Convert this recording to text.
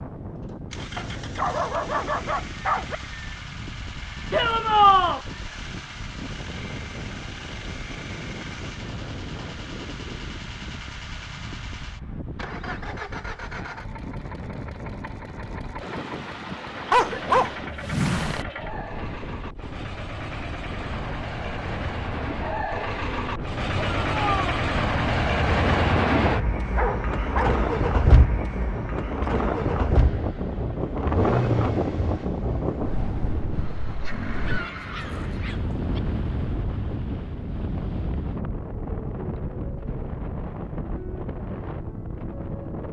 Kill them all!